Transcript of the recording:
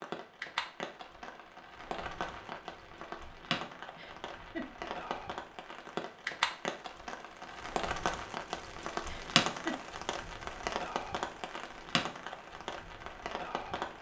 (no speech)